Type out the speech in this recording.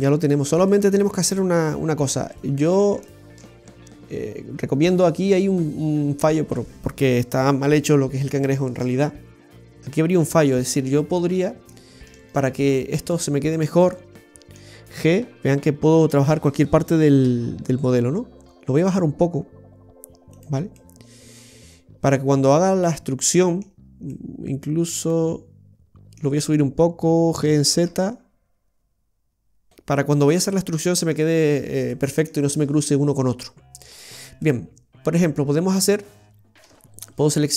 Ya lo tenemos. Solamente tenemos que hacer una cosa. Yo recomiendo, aquí hay un fallo porque está mal hecho lo que es el cangrejo en realidad. Aquí habría un fallo, es decir, yo podría, para que esto se me quede mejor, vean que puedo trabajar cualquier parte del modelo, ¿no? Lo voy a bajar un poco, ¿vale? Para que cuando haga la extrusión, incluso lo voy a subir un poco, G en Z, para cuando voy a hacer la extrusión se me quede perfecto y no se me cruce uno con otro. Bien, por ejemplo, puedo seleccionar